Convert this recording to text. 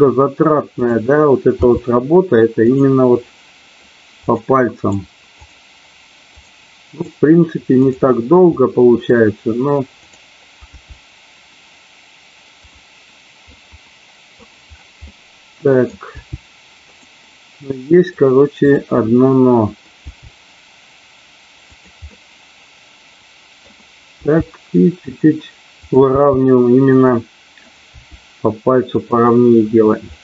затратная, да, вот эта вот работа, это именно вот по пальцам. Ну, в принципе, не так долго получается, но так, есть, короче, одно но. Так, и чуть-чуть выравниваем, именно по пальцу поровнее делаем.